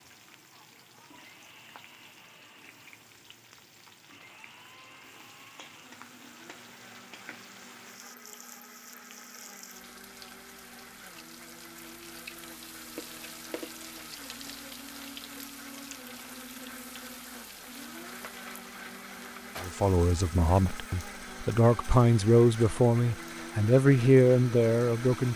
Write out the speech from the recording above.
Followers of Muhammad. The dark pines rose before me, and every here and there a broken